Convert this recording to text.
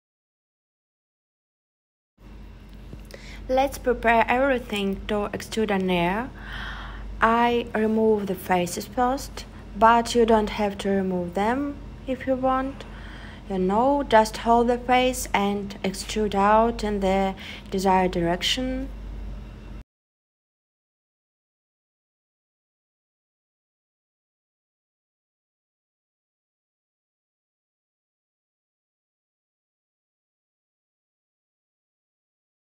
Let's prepare everything to extrude. I remove the faces first, but you don't have to remove them if you want. Just hold the face and extrude out in the desired direction.